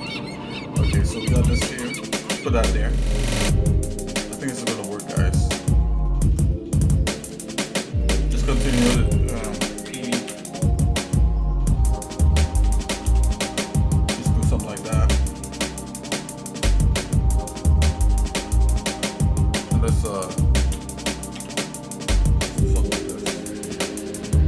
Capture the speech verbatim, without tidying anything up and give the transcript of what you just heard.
Okay, so we got this here. Put that there. I think it's gonna work, guys. Just continue with it. Um, P. Just do something like that. And let's uh.